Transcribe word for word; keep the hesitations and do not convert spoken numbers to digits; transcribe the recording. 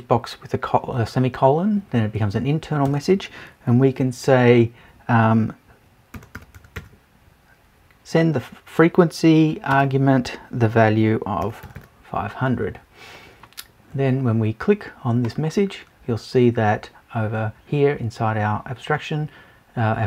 box with a, a semicolon, then it becomes an internal message, and we can say um, send the frequency argument the value of five hundred. Then when we click on this message, you'll see that over here inside our abstraction, uh, our